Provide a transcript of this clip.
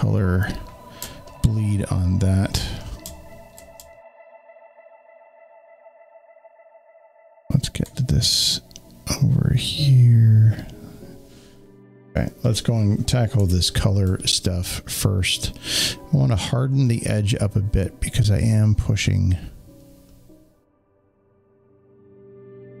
color bleed on that. Let's get to this over here. Okay, let's go and tackle this color stuff first. I want to harden the edge up a bit because I am pushing